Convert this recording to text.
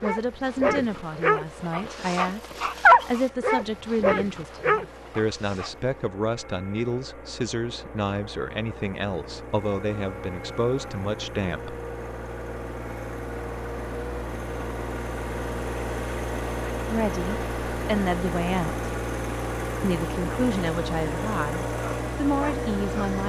Was it a pleasant dinner party last night? I asked, as if the subject really interested me. There is not a speck of rust on needles, scissors, knives, or anything else, although they have been exposed to much damp. Ready, and led the way out. Near the conclusion at which I had arrived, the more at ease my mind